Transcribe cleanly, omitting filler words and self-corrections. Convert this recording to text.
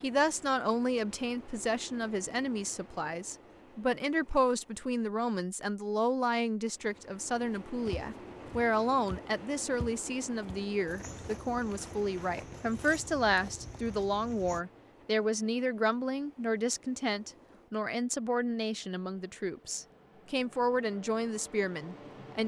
He thus not only obtained possession of his enemies' supplies, but interposed between the Romans and the low-lying district of southern Apulia, where alone, at this early season of the year, the corn was fully ripe. From first to last, through the long war, there was neither grumbling, nor discontent, nor insubordination among the troops. Came forward and joined the spearmen, and